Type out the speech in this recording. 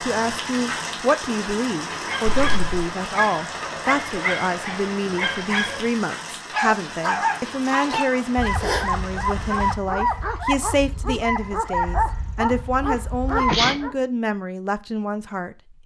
to ask you, what do you believe, or don't you believe at all? That's what your eyes have been meaning for these 3 months, haven't they? If a man carries many such memories with him into life, he is safe to the end of his days. And if one has only one good memory left in one's heart,